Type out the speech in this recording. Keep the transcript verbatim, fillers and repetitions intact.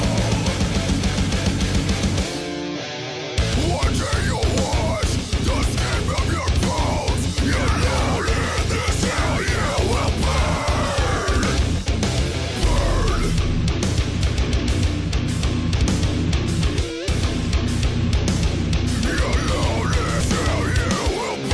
(no speech)